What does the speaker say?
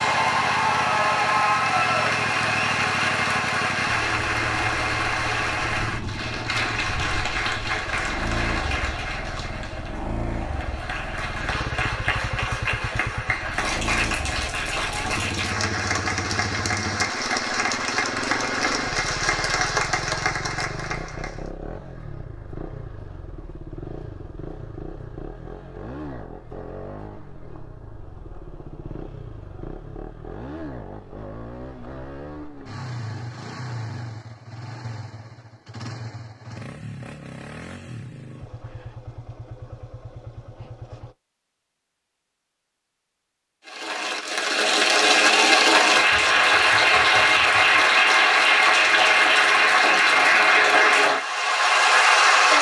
(no speech)